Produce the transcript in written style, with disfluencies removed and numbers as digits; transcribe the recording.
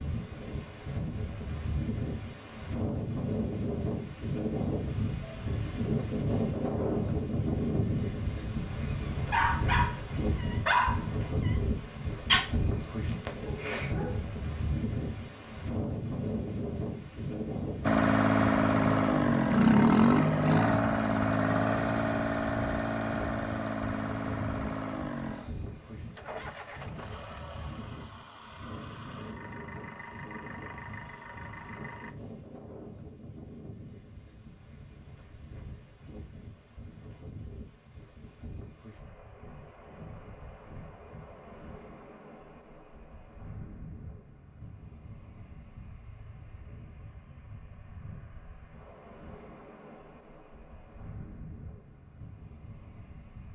(no speech)